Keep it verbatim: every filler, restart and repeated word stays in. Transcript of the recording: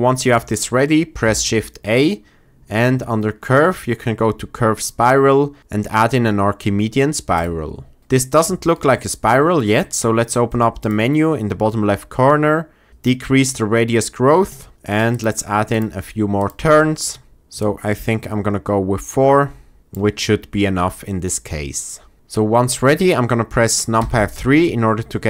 Once you have this ready, press Shift A, and under Curve you can go to Curve Spiral and add in an Archimedean spiral. This doesn't look like a spiral yet, so let's open up the menu in the bottom left corner, decrease the radius growth, and let's add in a few more turns. So I think I'm gonna go with four, which should be enough in this case. So once ready, I'm gonna press numpad three in order to get